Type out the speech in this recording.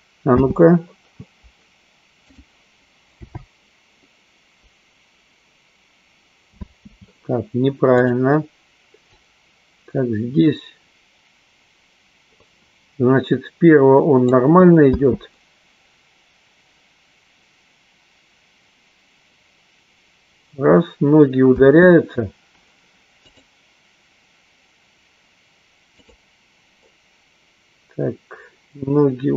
നമുക്ക് так, неправильно. Как здесь. Значит, с первого он нормально идет. Раз, ноги ударяются. Так, ноги